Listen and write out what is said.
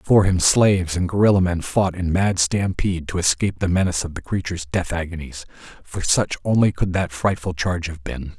For him, slaves and guerrilla men fought in mad stampede to escape the menace of the creature's death agonies, for such only could that frightful charge have been.